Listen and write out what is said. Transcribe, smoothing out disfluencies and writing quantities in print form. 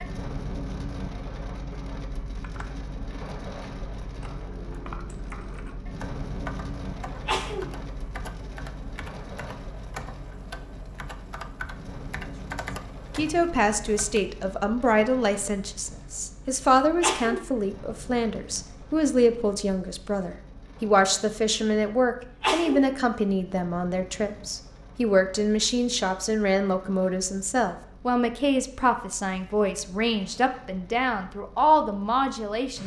Guiteau passed to a state of unbridled licentiousness. His father was Count Philippe of Flanders, who was Leopold's youngest brother. He watched the fishermen at work and even accompanied them on their trips. He worked in machine shops and ran locomotives himself, while Mackay's prophesying voice ranged up and down through all the modulations